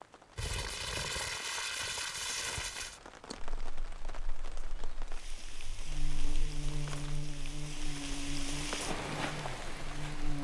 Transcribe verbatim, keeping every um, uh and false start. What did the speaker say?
(no speech)